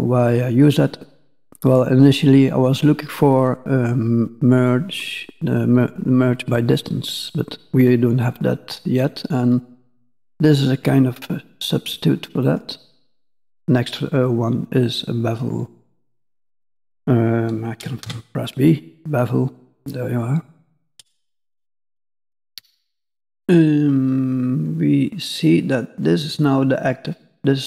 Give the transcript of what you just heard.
why I use that. Well, initially I was looking for merge by distance, but we don't have that yet, and this is a kind of a substitute for that. Next one is a bevel. I can press B, bevel. There you are. We see that this is now the active. This